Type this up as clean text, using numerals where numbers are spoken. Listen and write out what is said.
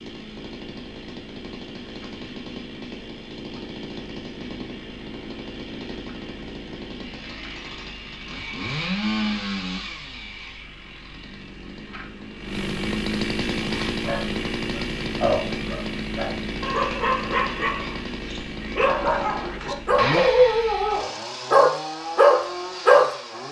(no speech)